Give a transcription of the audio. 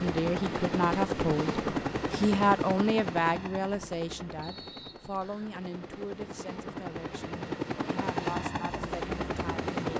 there he could not have told. He had only a vague realization that, following an intuitive sense of direction, he had lost that feeling of time he